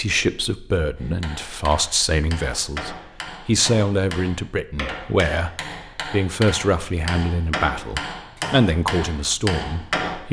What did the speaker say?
mighty ships of burden and fast-sailing vessels, he sailed over into Britain, where, being first roughly handled in a battle, and then caught in a storm,